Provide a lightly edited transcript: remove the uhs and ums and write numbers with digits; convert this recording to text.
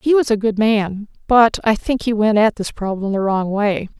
He was a good man, but I think he went at this problem the wrong way.